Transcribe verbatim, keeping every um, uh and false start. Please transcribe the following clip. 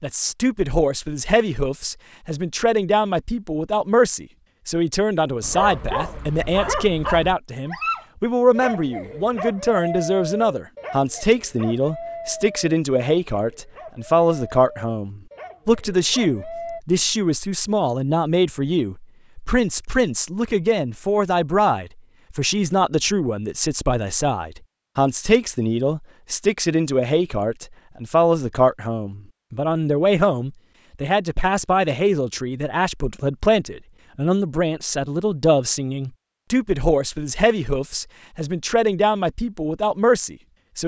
That stupid horse with his heavy hoofs has been treading down my people without mercy." So he turned onto a side path, and the ant king cried out to him, "We will remember you. One good turn deserves another." Hans takes the needle, sticks it into a hay cart, and follows the cart home. "Look to the shoe. This shoe is too small and not made for you. Prince, prince, look again for thy bride, for she's not the true one that sits by thy side." Hans takes the needle, sticks it into a hay cart, and follows the cart home. But on their way home, they had to pass by the hazel tree that Ashputtel had planted, and on the branch sat a little dove singing, "Stupid horse with his heavy hoofs has been treading down my people without mercy."